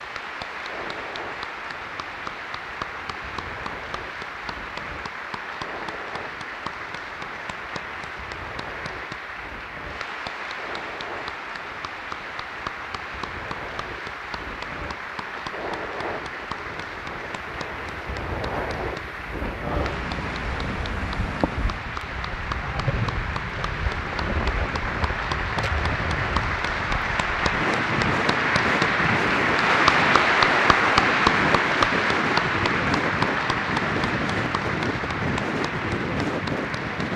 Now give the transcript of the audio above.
(no speech)